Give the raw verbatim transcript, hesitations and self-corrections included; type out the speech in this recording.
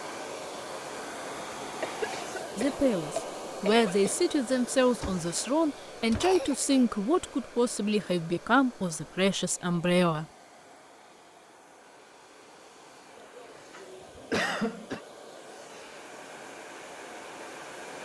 The palace, where they seated themselves on the throne and tried to think what could possibly have become of the precious umbrella.